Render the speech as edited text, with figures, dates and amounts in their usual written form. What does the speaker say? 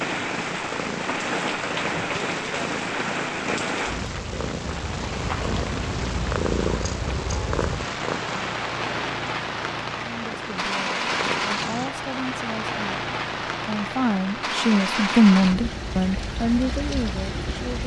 Fine, she is from Finland, and under the music,